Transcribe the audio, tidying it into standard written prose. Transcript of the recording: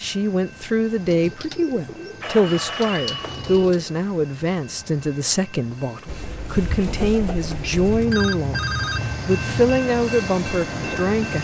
She went through the day pretty well, till the squire, who was now advanced into the second bottle, could contain his joy no longer, but filling out a bumper, drank a